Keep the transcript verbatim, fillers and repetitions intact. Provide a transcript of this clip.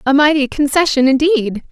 A mighty concession indeed.